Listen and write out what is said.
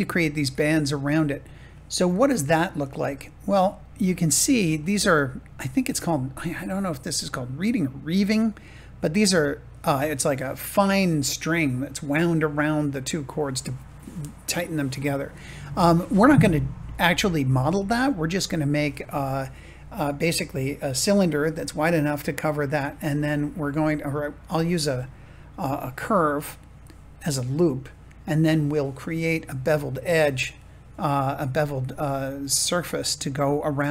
to create these bands around it. So what does that look like? Well, you can see these are, I think it's called, I don't know if this is called reeding or reeving, but these are, it's like a fine string that's wound around the two cords to tighten them together. We're not going to actually model that. We're just going to make basically a cylinder that's wide enough to cover that, and then we're going, or I'll use a curve as a loop, and then we'll create a beveled edge, a beveled surface to go around